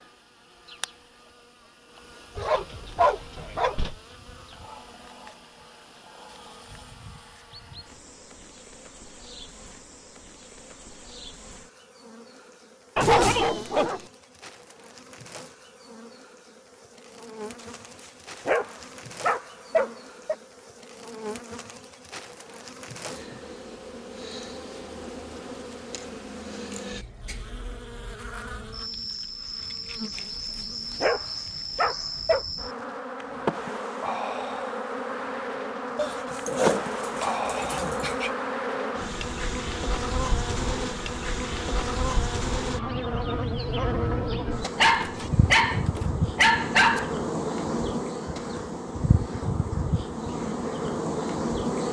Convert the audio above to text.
(no speech)